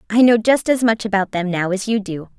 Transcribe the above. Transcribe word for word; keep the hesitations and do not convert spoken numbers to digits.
I know just as much about them now as you do.